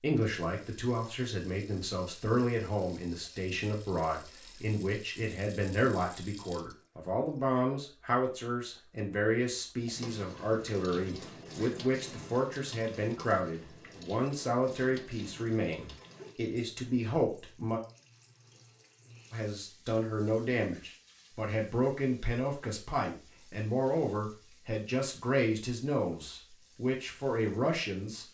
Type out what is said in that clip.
English-like, the two officers had made themselves thoroughly at home in the station abroad, in which it had been their lot to be quartered. Of all the bombs, howitzers, and various species of artillery with which the fortress had been crowded, one solitary piece remained. It is to be hoped has done her no damage, but had broken Panofka's pipe, and moreover had just grazed his nose, which for a Russian's